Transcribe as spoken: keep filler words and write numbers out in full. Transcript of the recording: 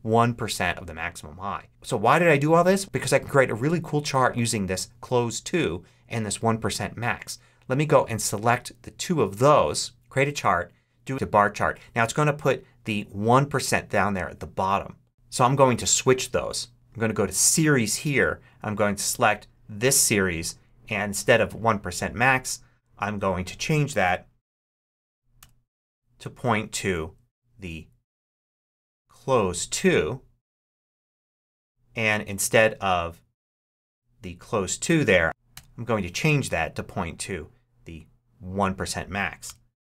one percent of the maximum high. So why did I do all this? Because I can create a really cool chart using this close two and this one percent max. Let me go and select the two of those, create a chart, do a bar chart. Now it's going to put the one percent down there at the bottom. So I'm going to switch those. I'm going to go to series here. I'm going to select this series and instead of one percent max I'm going to change that to point to the close two, and instead of the close two there I'm going to change that to point to the one percent max.